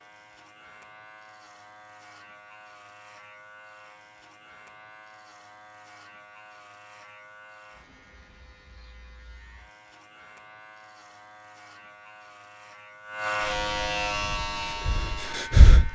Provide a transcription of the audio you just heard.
(no speech)